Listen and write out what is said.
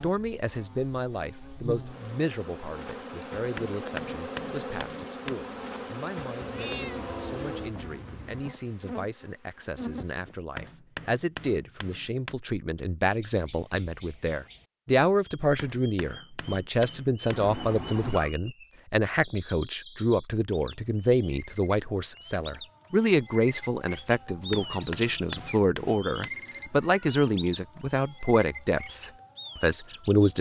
Stormy as has been my life, the most miserable part of it, with very little exception, was passed at school, and my mind never received so much injury from any scenes of vice and excesses in after life, as it did from the shameful treatment and bad example I met with there. The hour of departure drew near, my chest had been sent off by the Plymouth wagon, and a hackney coach drew up to the door to convey me to the White Horse Cellar. Really a graceful and effective little composition of the florid order, but like his early music, without poetic depth. As when it was